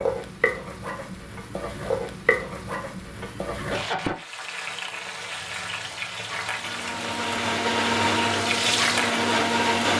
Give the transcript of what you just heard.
(no speech)